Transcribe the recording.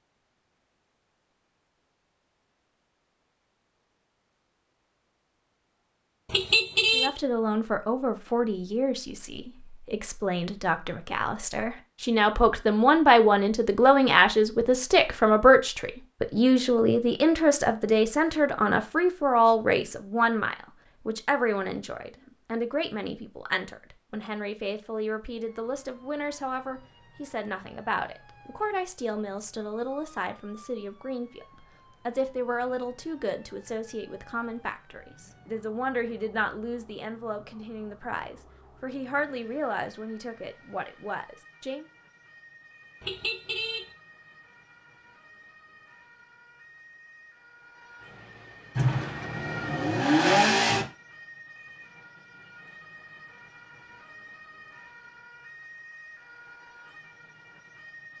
She left it alone for over 40 years, you see, explained Dr. McAllister. She now poked them one by one into the glowing ashes with a stick from a birch tree. But usually the interest of the day centered on a free-for-all race of 1 mile, which everyone enjoyed, and a great many people entered. When Henry faithfully repeated the list of winners, however, he said nothing about it. The Cordyce steel mill stood a little aside from the city of Greenfield, as if they were a little too good to associate with common factories. It is a wonder he did not lose the envelope containing the prize, for he hardly realized when he took it what it was. Jane?